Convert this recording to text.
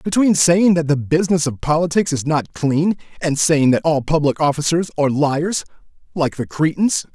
between saying that the business of politics is not clean and saying that all public officers are liars, like the Cretans.